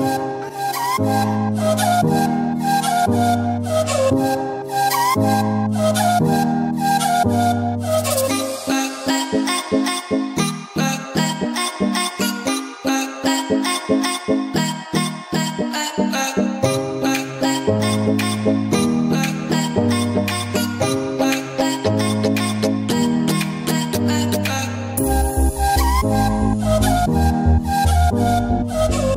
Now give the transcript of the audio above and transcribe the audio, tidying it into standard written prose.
(no speech)